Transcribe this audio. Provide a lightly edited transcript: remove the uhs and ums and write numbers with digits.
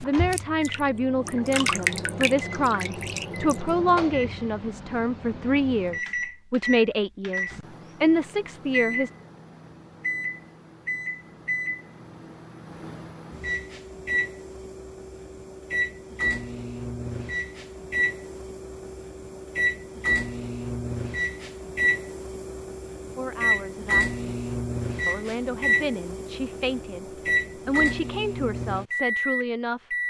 The Maritime Tribunal condemned him, for this crime, to a prolongation of his term for 3 years, which made 8 years. In the 6th year, his Orlando had been in, she fainted, and when she came to herself, said truly enough,